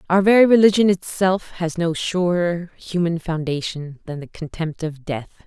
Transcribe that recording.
Our very religion itself has no surer human foundation than the contempt of death.